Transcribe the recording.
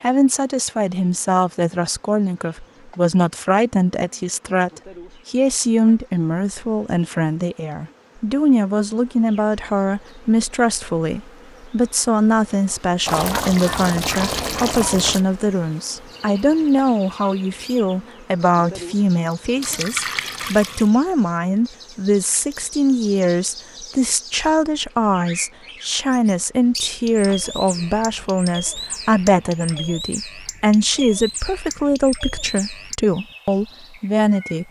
Having satisfied himself that Raskolnikov was not frightened at his threat, he assumed a mirthful and friendly air. Dunya was looking about her mistrustfully, but saw nothing special in the furniture or position of the rooms. I don't know how you feel about female faces, but to my mind, these 16 years, these childish eyes, shyness and tears of bashfulness are better than beauty. And she is a perfect little picture, too. All vanity